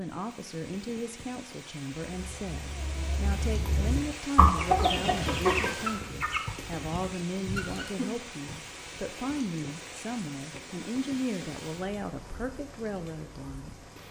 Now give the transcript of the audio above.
an officer into his council chamber and said, "Now take plenty of time to look about and get your country. Have all the men you want to help you, but find me, somewhere, an engineer that will lay out a perfect railroad line.